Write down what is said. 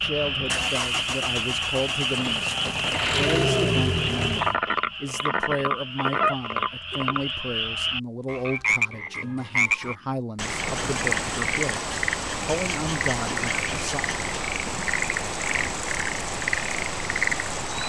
childhood felt that I was called to the most cherished event of memory is the prayer of my father at family prayers in the little old cottage in the Hampshire Highlands of the Berkshire Hills, calling on God with a song.